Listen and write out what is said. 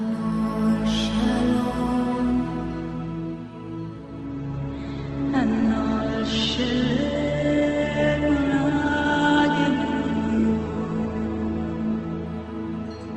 (no speech)